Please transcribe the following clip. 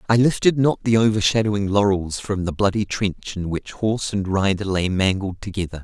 I lifted not the overshadowing laurels from the bloody trench in which horse and rider lay mangled together.